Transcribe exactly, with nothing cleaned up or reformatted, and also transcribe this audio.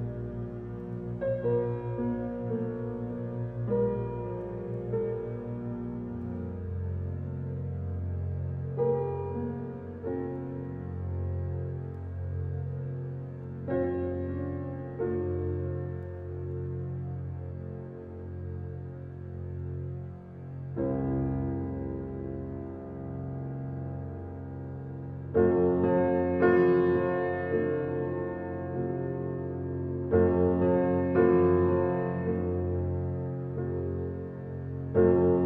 (no speech)